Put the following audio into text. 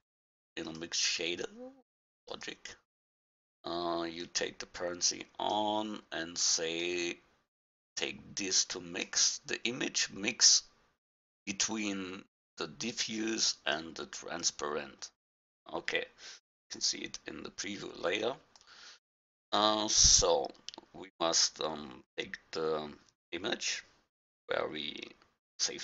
dynamic shader logic. You take the parency on and say take this to mix the image mix between the diffuse and the transparent. Okay, you can see it in the preview later. So we must take the image where we